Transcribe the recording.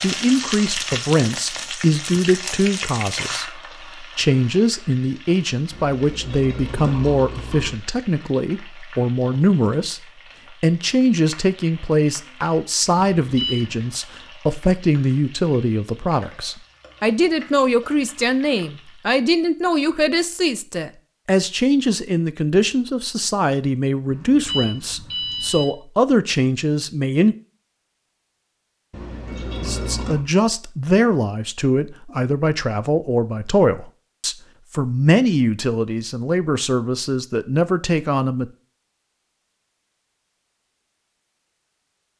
The increase of rents is due to two causes: changes in the agents by which they become more efficient technically, or more numerous, and changes taking place outside of the agents affecting the utility of the products. I didn't know your Christian name. I didn't know you had a sister. As changes in the conditions of society may reduce rents, so other changes may adjust their lives to it, either by travel or by toil. For many utilities and labor services that never take on a